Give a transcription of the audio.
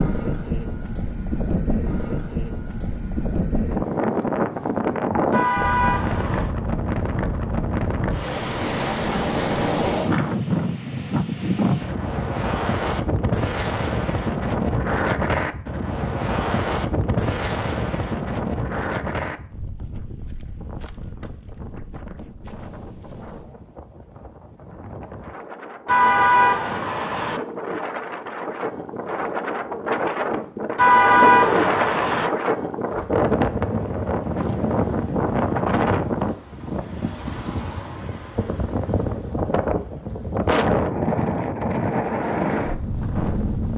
(no speech)